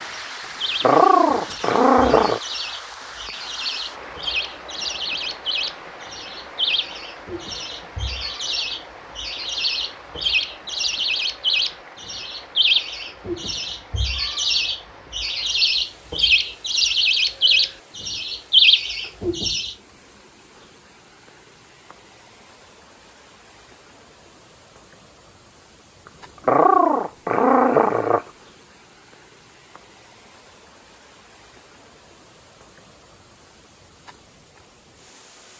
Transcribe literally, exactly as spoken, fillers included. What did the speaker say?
(no speech)